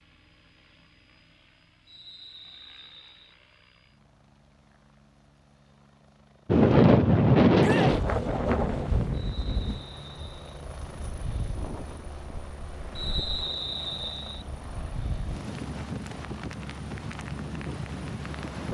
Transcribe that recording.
(no speech)